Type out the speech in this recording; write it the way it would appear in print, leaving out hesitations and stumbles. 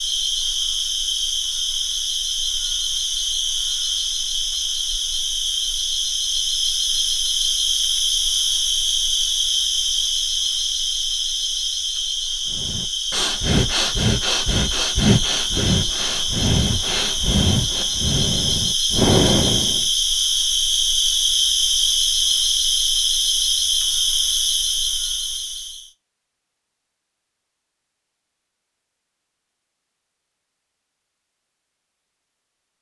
(no speech)